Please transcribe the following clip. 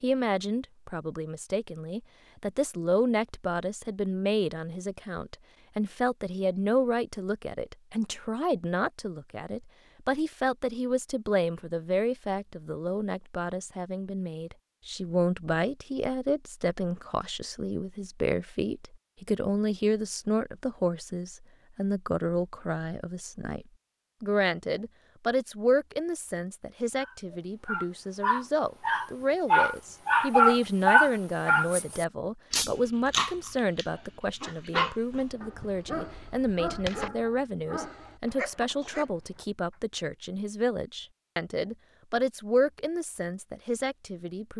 He imagined, probably mistakenly, that this low-necked bodice had been made on his account, and felt that he had no right to look at it, and tried not to look at it, but he felt that he was to blame for the very fact of the low-necked bodice having been made. "She won't bite," he added, stepping cautiously with his bare feet. He could only hear the snort of the horses and the guttural cry of a snipe. Granted, but it's work in the sense that his activity produces a result, the railways. He believed neither in God nor the devil, but was much concerned about the question of the improvement of the clergy and the maintenance of their revenues, and took special trouble to keep up the church in his village. Granted, but it's work in the sense that his activity